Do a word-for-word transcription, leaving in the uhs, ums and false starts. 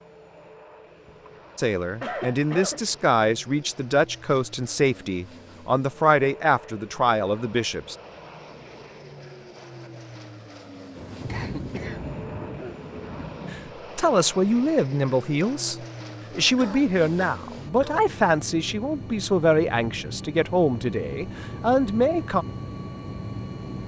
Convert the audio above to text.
sailor, and in this disguise reached the Dutch coast in safety on the Friday after the trial of the bishops. Tell us where you live, Nimbleheels. She would be here now, but I fancy she won't be so very anxious to get home today, and may come